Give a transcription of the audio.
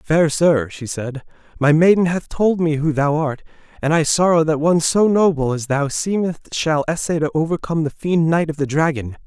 "Fair sir," she said, "my maiden hath told me who thou art, and I sorrow that one so noble as thou seemeth shall essay to overcome the fiend knight of the dragon."